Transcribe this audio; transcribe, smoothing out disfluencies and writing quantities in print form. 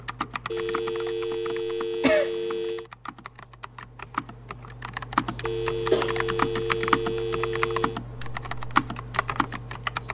(no speech)